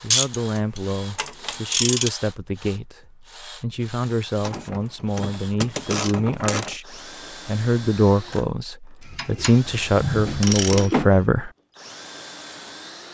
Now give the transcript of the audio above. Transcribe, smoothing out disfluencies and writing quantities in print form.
She held the lamp low to shew the step of the gate, and she found herself once more beneath the gloomy arch, and heard the door close, that seemed to shut her from the world for ever.